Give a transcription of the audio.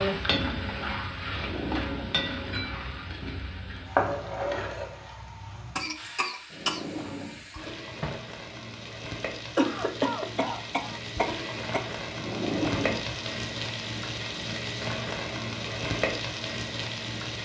(no speech)